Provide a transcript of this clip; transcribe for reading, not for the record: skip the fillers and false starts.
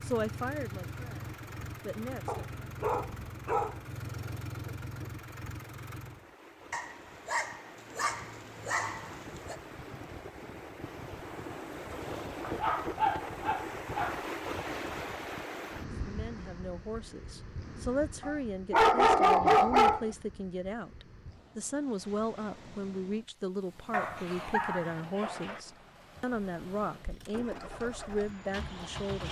So I fired like that, but missed. The men have no horses, so let's hurry and get close to the only place they can get out. The sun was well up when we reached the little park where we picketed our horses. Down on that rock and aim at the first rib back of the shoulder.